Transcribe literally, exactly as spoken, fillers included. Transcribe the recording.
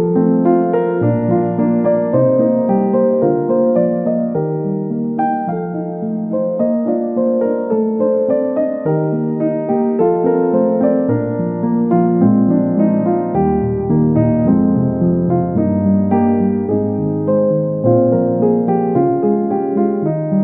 (no speech)